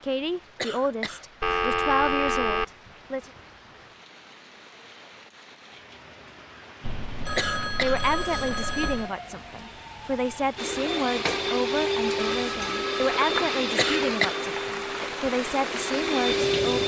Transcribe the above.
Katie, the oldest, was 12 years old. They were evidently disputing about something, for they said the same words over and over again.